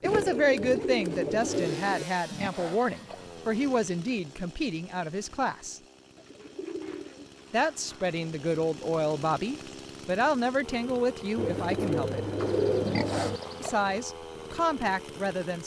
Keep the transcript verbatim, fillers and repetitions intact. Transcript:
It was a very good thing that Destin had had ample warning, for he was indeed competing out of his class. That's spreading the good old oil, Bobby, but I'll never tangle with you if I can help it. Size, compact rather than